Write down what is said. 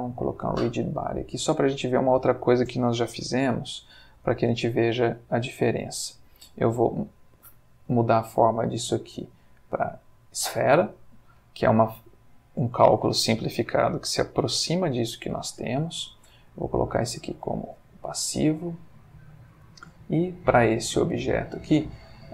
Vamos colocar um rigid body aqui só para a gente ver uma outra coisa que nós já fizemos, para que a gente veja a diferença. Eu vou mudar a forma disso aqui para esfera, que é um cálculo simplificado que se aproxima disso que nós temos. Vou colocar esse aqui como passivo. E para esse objeto aqui,